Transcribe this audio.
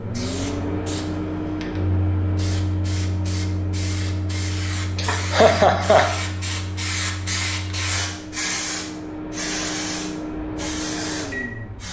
(no speech)